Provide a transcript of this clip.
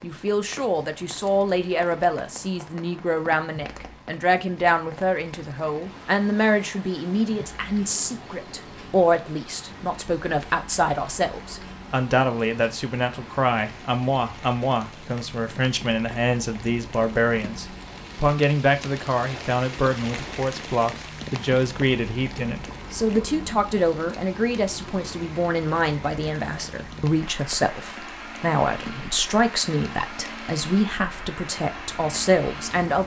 You feel sure that you saw Lady Arabella seize the negro round the neck, and drag him down with her into the hole, and the marriage should be immediate and secret, or at least not spoken of outside ourselves." Undoubtedly that supernatural cry, "À moi," comes from a Frenchman in the hands of these barbarians. Upon getting back to the car, he found it burdened with the quartz blocks that Joe's greed had heaped in it. So the two talked it over and agreed as to points to be borne in mind by the ambassador. Reach herself. Now, Adam, it strikes me that, as we have to protect ourselves and others